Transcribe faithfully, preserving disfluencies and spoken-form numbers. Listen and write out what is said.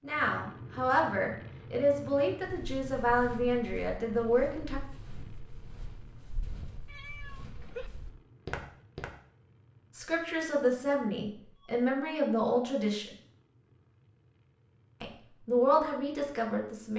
Now, however, it is believed that the Jews of Alexandria did the work entirely. Scriptures of the seventy, in memory of the old tradition. The world had rediscovered the Sumerian